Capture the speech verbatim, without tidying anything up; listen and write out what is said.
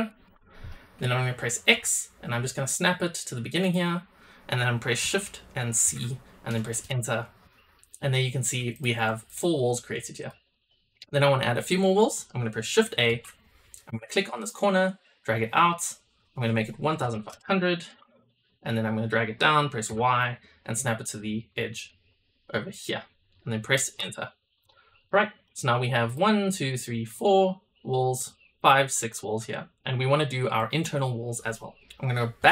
Then I'm going to press X, and I'm just going to snap it to the beginning here, and then I'm press Shift and C, and then press Enter. And there you can see we have four walls created here. Then I want to add a few more walls. I'm going to press Shift A. I'm going to click on this corner, drag it out. I'm going to make it one thousand five hundred. And then I'm going to drag it down, press Y, and snap it to the edge over here. And then press Enter. Right, so now we have one, two, three, four walls, five, six walls here. And we want to do our internal walls as well. I'm going to go back